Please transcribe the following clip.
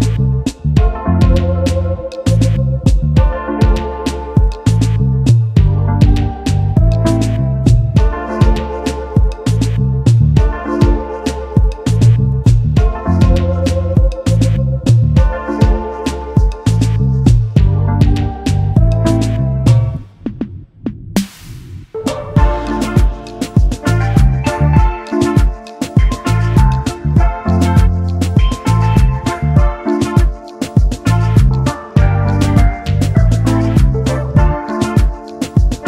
(no speech)